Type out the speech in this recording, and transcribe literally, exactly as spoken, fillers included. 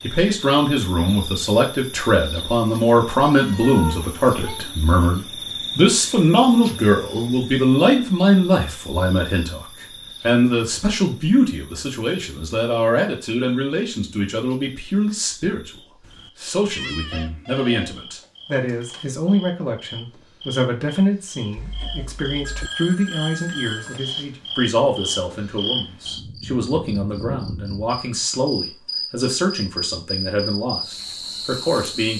He paced round his room with a selective tread upon the more prominent blooms of the carpet, and murmured, "This phenomenal girl will be the light of my life while I am at Hintock. And the special beauty of the situation is that our attitude and relations to each other will be purely spiritual. Socially, we can never be intimate." That is, his only recollection was of a definite scene experienced through the eyes and ears of his agent. Resolved itself into a woman's. She was looking on the ground and walking slowly, as if searching for something that had been lost, her course being